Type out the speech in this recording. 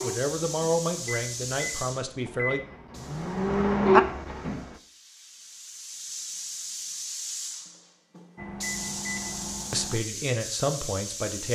Whatever the morrow might bring, the night promised to be fairly... participated in at some points by detailing